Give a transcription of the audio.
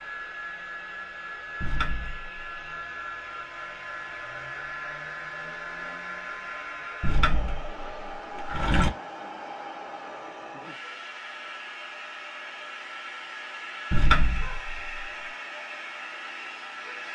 (no speech)